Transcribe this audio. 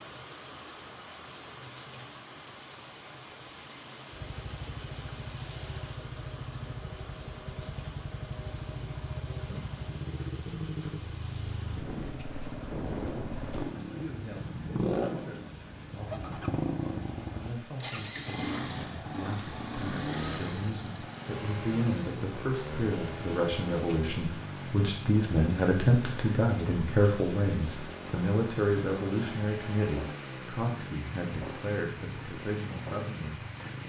又这样，是老板that's something yeah very amusing. It was the end of the first period of the Russian Revolution, which these men had attempted to guide in careful ways. The Military Revolutionary Committee, Trotsky, had declared that the provisional government